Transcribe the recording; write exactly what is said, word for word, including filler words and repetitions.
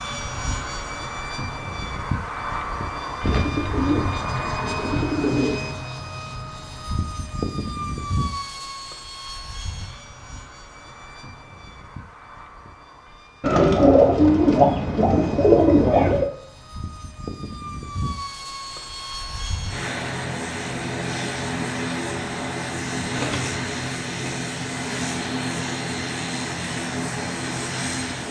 (no speech)